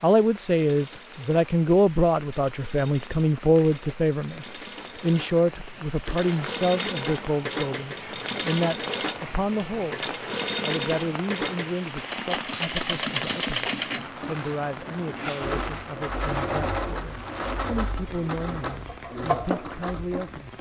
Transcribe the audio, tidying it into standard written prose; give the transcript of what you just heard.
All I would say is that I can go abroad without your family coming forward to favor me. In short, with a parting shove of their cold shoulders, in that, upon the whole, I would rather leave England with such impetus and openness than derive any acceleration of its own backstory. Many people know me and think kindly of me.